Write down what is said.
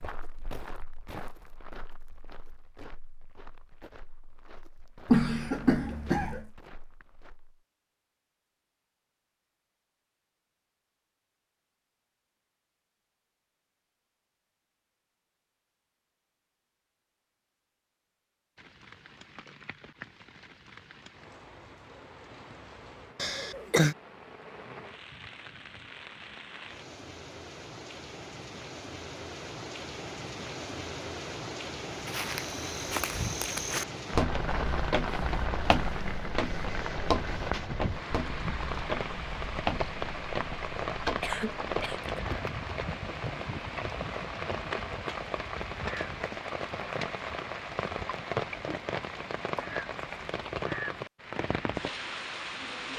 (no speech)